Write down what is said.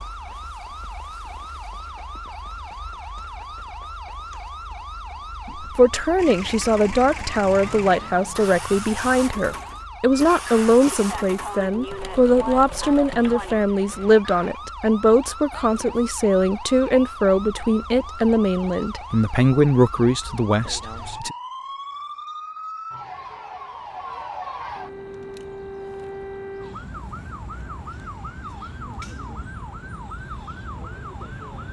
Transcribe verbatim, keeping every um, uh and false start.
For turning, she saw the dark tower of the lighthouse directly behind her. It was not a lonesome place then, for the lobstermen and their families lived on it, and boats were constantly sailing to and fro between it and the mainland. From the Penguin Rookeries to the west,